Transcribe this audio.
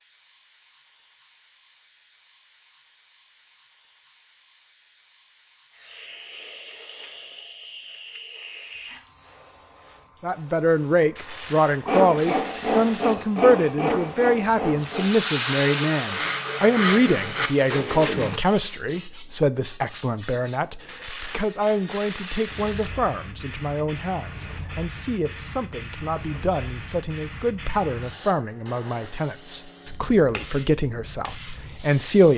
That veteran rake, Rawdon Crawley, found himself converted into a very happy and submissive married man. "I am reading the agricultural chemistry," said this excellent baronet, "because I am going to take one of the farms into my own hands, and see if something cannot be done in setting a good pattern of farming among my tenants." Clearly forgetting herself, and Celia